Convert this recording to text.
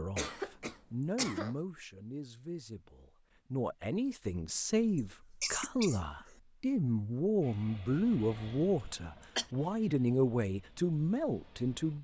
off. No motion is visible, nor anything save colour. Dim warm blue of water, widening away to melt into